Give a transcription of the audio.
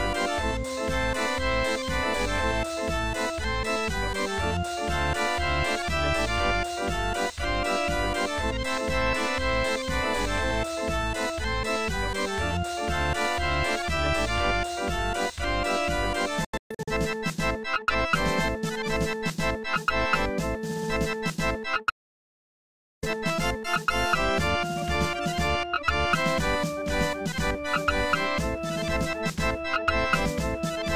(no speech)